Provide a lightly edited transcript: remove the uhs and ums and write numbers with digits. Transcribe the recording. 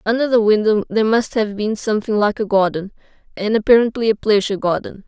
Under the window there must have been something like a garden, and apparently a pleasure garden.